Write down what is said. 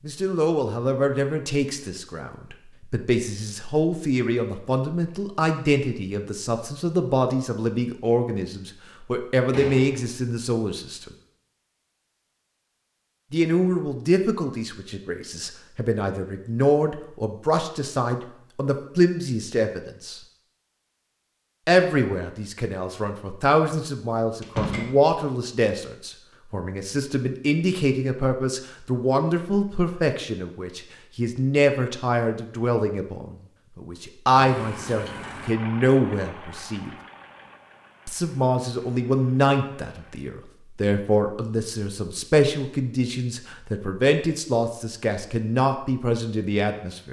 Mr. Lowell, however, never takes this ground, but bases his whole theory on the fundamental identity of the substance of the bodies of living organisms wherever they may exist in the solar system. The innumerable difficulties which it raises have been either ignored or brushed aside on the flimsiest evidence. Everywhere these canals run for thousands of miles across waterless deserts, forming a system and indicating a purpose, the wonderful perfection of which he is never tired of dwelling upon, but which I myself can nowhere perceive. The mass of Mars is only 1/9 that of the Earth. Therefore, unless there are some special conditions that prevent its loss, this gas cannot be present in the atmosphere.